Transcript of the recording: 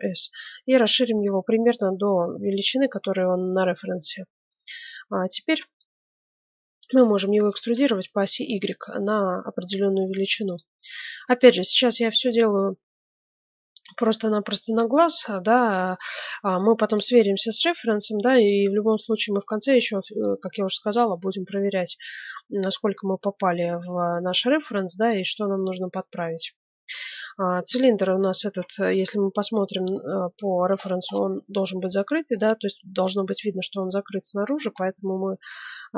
S. И расширим его примерно до величины, которую он на референсе. А теперь мы можем его экструдировать по оси Y на определенную величину. Опять же, сейчас я все делаю просто-напросто на глаз, да, мы потом сверимся с референсом, да, и в любом случае мы в конце еще, как я уже сказала, будем проверять, насколько мы попали в наш референс, да, и что нам нужно подправить. Цилиндр у нас этот, если мы посмотрим по референсу, он должен быть закрытый, да, то есть должно быть видно, что он закрыт снаружи, поэтому мы